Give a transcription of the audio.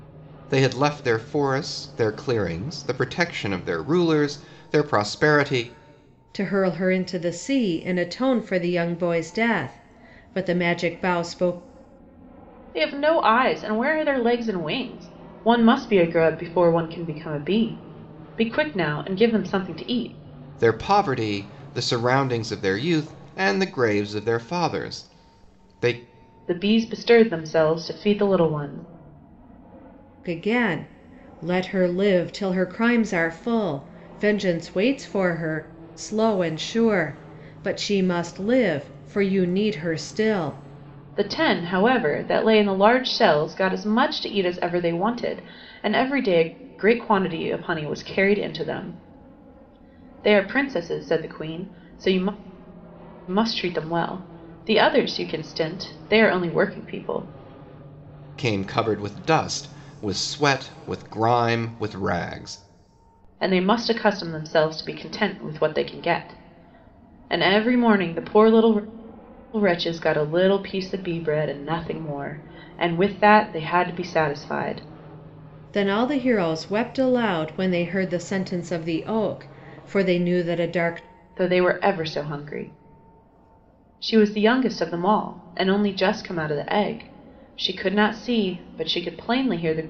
They had left their forests, their clearings, the protection of their rulers, their prosperity, to hurl her into the sea and atone for the young boy's death. But the magic bough spoke. They have no eyes, and where are their legs and wings? One must be a grub before one can become a bee. Be quick now, and give them something to eat. Their poverty, the surroundings of their youth, and the graves of their fathers. The bees bestirred themselves to feed the little ones. Again, let her live till her crimes are full. Vengeance waits for her, slow and sure. But she must live, for you need her still. The 10, however, that lay in the large cells got as much to eat as ever they wanted, and every day a great quantity of honey was carried into them. They are princesses, said the queen, so you must treat them well. The others you can stint, they are only working people. Came covered with dust, with sweat, with grime, with rags. And they must accustom themselves to be content with what they can get. And every morning the poor little wretches got a little piece of bee bread and nothing more, and with that they had to be satisfied. Then all the heroes wept aloud when they heard the sentence of the oak, for they knew that a dark, though they were ever so hungry. She was the youngest of them all, and only just come out of the egg. She could not see, but she could plainly hear the